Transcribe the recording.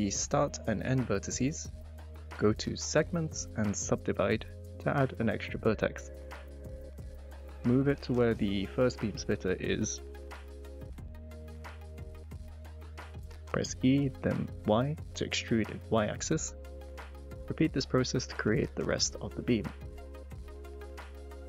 the start and end vertices, go to Segments and Subdivide to add an extra vertex. Move it to where the first beam splitter is. Press E, then Y to extrude in Y-axis. Repeat this process to create the rest of the beam.